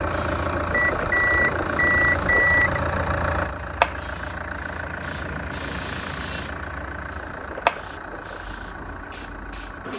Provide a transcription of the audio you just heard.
(no speech)